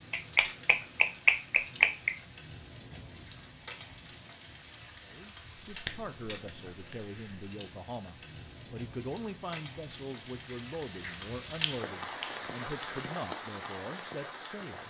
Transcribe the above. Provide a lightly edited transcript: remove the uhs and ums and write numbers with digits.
It charter a vessel to carry him to Yokohama, but he could only find vessels which were loading or unloading, and which could not, therefore, set sail.